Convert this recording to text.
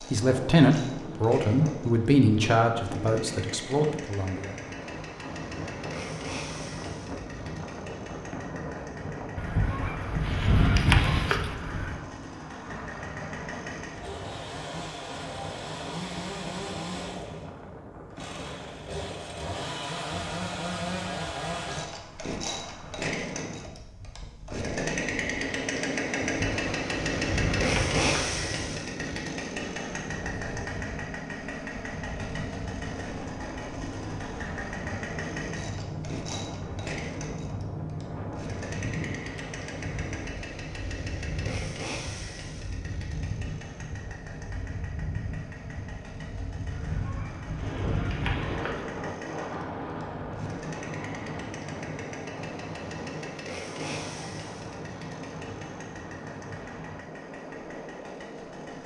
His lieutenant, Broughton, who had been in charge of the boats that explored the Columbia.